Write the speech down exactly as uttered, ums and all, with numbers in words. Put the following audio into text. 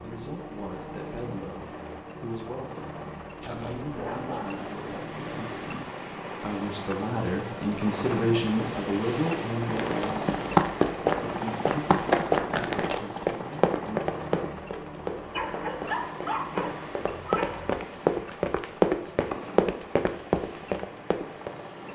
The result was that Bedloe, who was wealthy, had married the average member of the fraternity, by which the latter, in consideration of a liberal annual allowance, had consented to give his five hundred